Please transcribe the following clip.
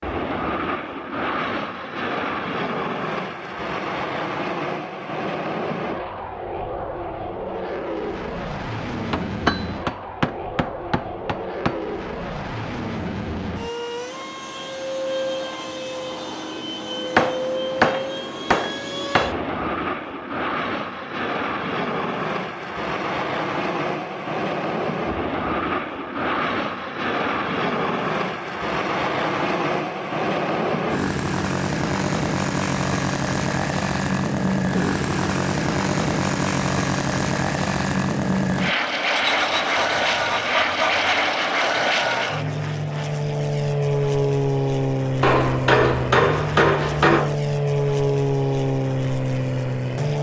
(no speech)